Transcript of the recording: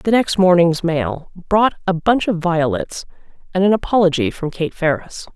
The next morning's mail brought a bunch of violets and an apology from Kate Ferris.